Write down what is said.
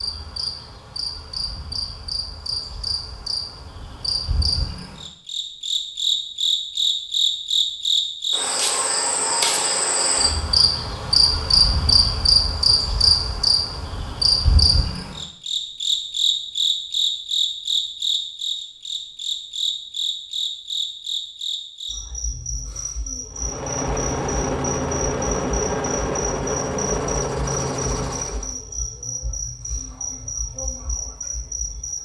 (no speech)